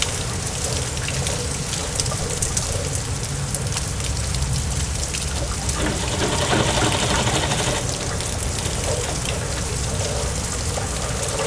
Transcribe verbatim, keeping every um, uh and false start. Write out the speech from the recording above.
(no speech)